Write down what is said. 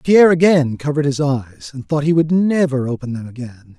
Pierre again covered his eyes and thought he would never open them again.